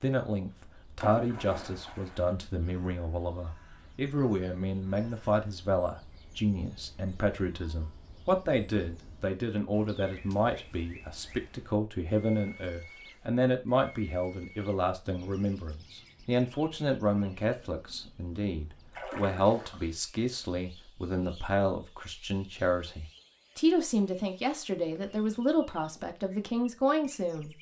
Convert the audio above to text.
Then at length tardy justice was done to the memory of Oliver. Everywhere men magnified his valour, genius, and patriotism. What they did in order that it might be a spectacle to heaven and earth, and that it might be held in everlasting remembrance. The unfortunate Roman Catholics, indeed, were held to be scarcely within the pale of Christian charity. Tito seemed to think yesterday that there was little prospect of the king's going soon.